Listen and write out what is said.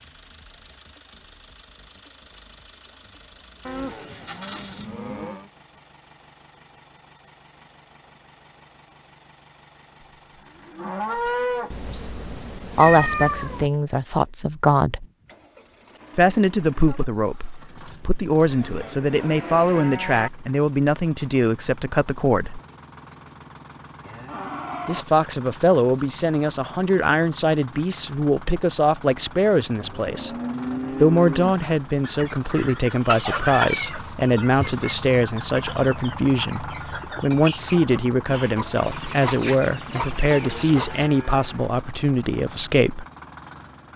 All aspects of things are thoughts of God. Fasten it to the poop with a rope. Put the oars into it so that it may follow in the track, and there will be nothing to do except to cut the cord. This fox of a fellow will be sending us 100 iron-sided beasts who will pick us off like sparrows in this place. Though Mordaunt had been so completely taken by surprise, and had mounted the stairs in such utter confusion, when once seated he recovered himself, as it were, and prepared to seize any possible opportunity of escape.